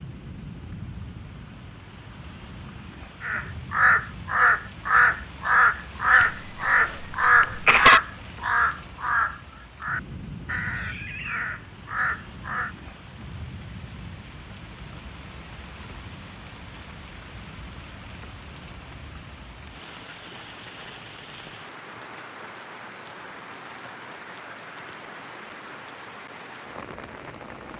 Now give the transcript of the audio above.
(no speech)